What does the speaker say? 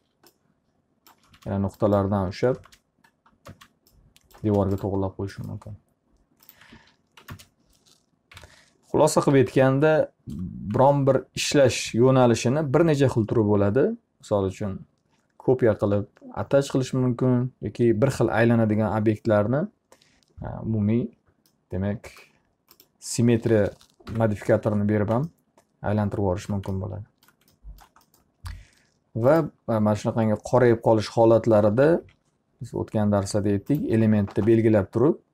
Yana nuqtalardan ushlab devorga to'g'rilab qo'yishim mumkin. Xulosa qilib aytganda, biron bir ishlash yo'nalishini bir necha xil turi bo'ladi. Misol uchun, kopiya qilib attach qilish mumkin yoki bir xil aylanadigan obyektlarni umumiy, demak, simmetriya modifikatorini berib ham aylantirib yuborish mumkin bo'ladi. Va mana shunaqangi qorayib qolish holatlarida biz o'tgan darslarda aytdik, elementni belgilab turib